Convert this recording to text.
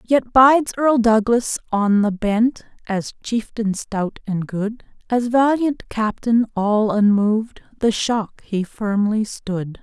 Yet bides Earl Douglas on the bent, as chieftain stout and good, as valiant captain all unmoved, the shock he firmly stood.